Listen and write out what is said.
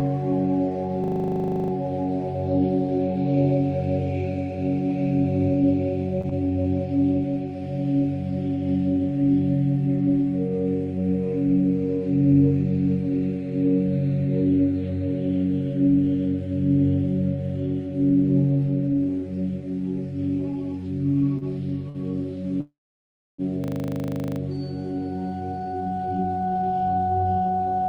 (no speech)